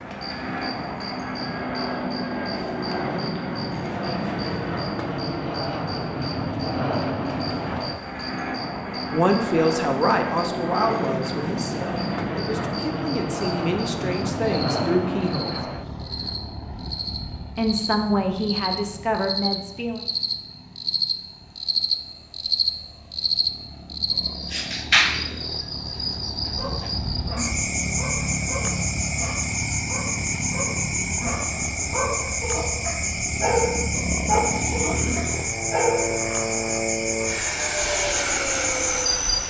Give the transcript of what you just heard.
One feels how right Oscar Wilde was when he said that Mr. Kipling had seen many strange things through keyholes. In some way, he had discovered Ned's feeling.